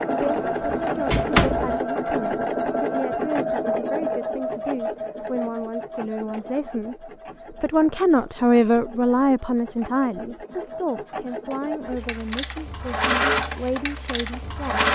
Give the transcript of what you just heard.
Well, some people find the weekend to be at theatre is a very good thing to do when one wants to learn one's lesson. But one cannot, however, rely upon it entirely. The stork came flying over the misty, swishy, wady, shady swamp